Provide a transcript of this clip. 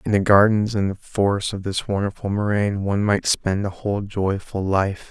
In the gardens and the forests of this wonderful moraine, one might spend a whole joyful life.